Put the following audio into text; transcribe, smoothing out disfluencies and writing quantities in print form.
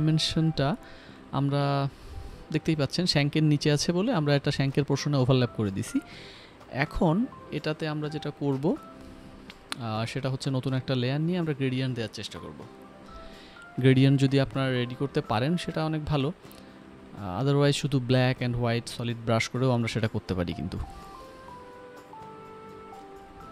ডাইমেনশনটা আমরা দেখতেই পাচ্ছেন শ্যাঙ্কের নিচে আছে বলে আমরা এটা শ্যাঙ্কের পোর্শনে ওভারল্যাপ করে দিছি। এখন এটাতে আমরা যেটা করব সেটা হচ্ছে নতুন একটা লেয়ার নিয়ে আমরা গ্রেডিয়েন্ট দেওয়ার চেষ্টা করব। গ্রেডিয়েন্ট যদি আপনারা রেডি করতে পারেন সেটা অনেক ভালো, আদারওয়াইজ শুধু black and white solid brush করেও আমরা সেটা করতে পারি। কিন্তু